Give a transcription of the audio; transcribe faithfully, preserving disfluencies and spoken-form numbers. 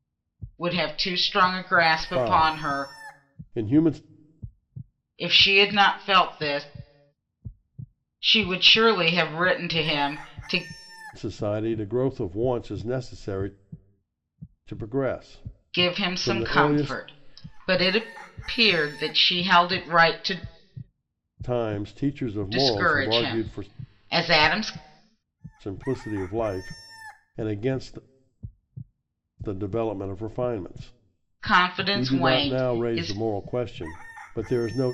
would have too strong a grasp uh, upon her. In humans... If she had not felt this, she would surely have written to him to... Society, the growth of wants is necessary to progress. Give him some comfort. But it appeared that she held it right to... Times, teachers of morals have argued him. for... As Adam's... simplicity of life, and against the, the development of refinements. Confidence waned. We do not now raise is... the moral question, but there is no